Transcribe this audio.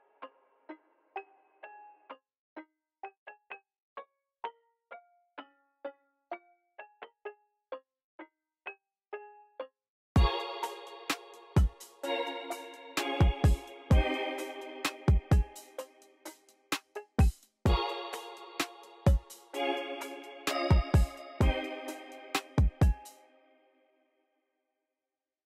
(no speech)